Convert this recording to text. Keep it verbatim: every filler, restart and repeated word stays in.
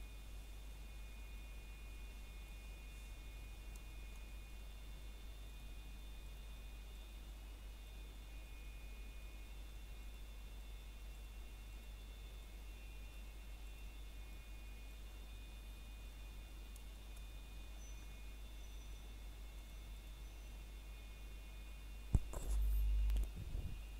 (no speech)